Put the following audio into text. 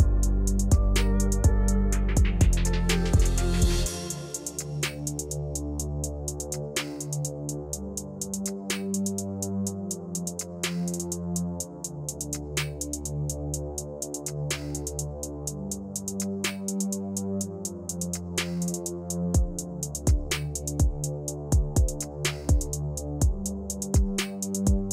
(no speech)